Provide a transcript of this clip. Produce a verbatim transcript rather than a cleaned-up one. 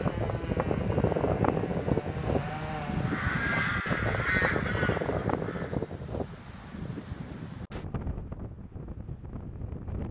(no speech)